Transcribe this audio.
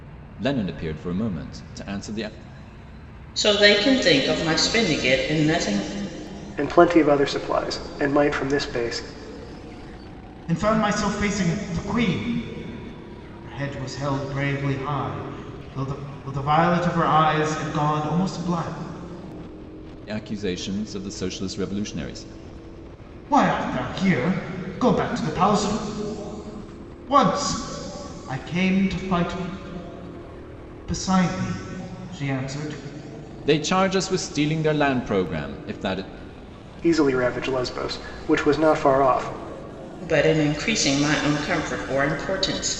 Lennon appeared for a moment to answer the... So they can think of my spinning it in netting? And plenty of other supplies, and might from this base. And found myself facing the Queen. Her head was held bravely high, though the violet of her eyes had gone almost black. The accusations of the Socialist Revolutionaries. Why art thou here? Go back to the palace of... Once I came to fight beside me, she answered. They charge us with stealing their land program, if that is... Easily ravaged Lesbos, which was not far off. But in increasing my own comfort or importance.